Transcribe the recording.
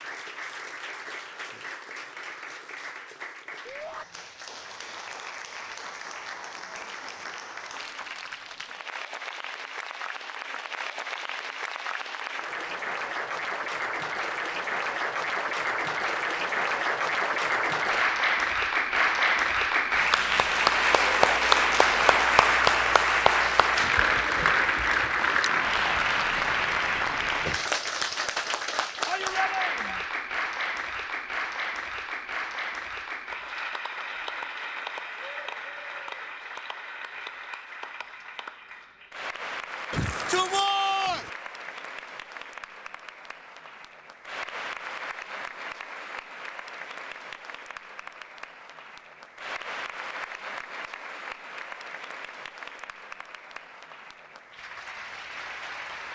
(no speech)